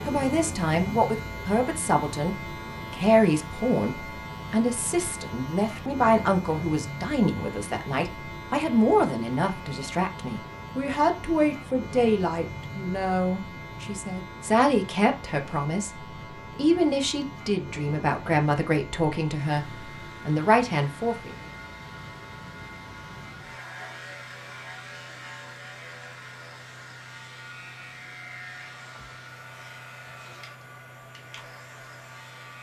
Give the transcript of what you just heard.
For by this time, what with Herbert Subaltern, Carey's pawn, and a cistern left me by an uncle who was dining with us that night, I had more than enough to distract me. "We had to wait for daylight, you know," she said. Sally kept her promise, even if she did dream about Grandmother Great talking to her, and the right-hand forefinger.